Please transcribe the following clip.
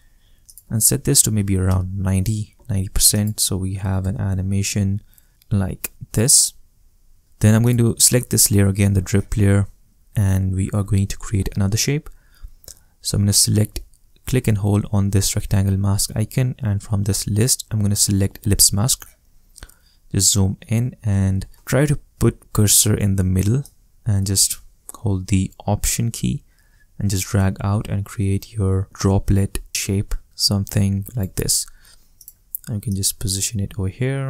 and set this to maybe around 90%. So we have an animation like this. Then I'm going to select this layer again, the drip layer, and we are going to create another shape. So I'm going to select, click and hold on this rectangle mask icon, and from this list I'm going to select ellipse mask. Just zoom in and try to put cursor in the middle and just hold the option key and just drag out and create your droplet shape, something like this. And you can just position it over here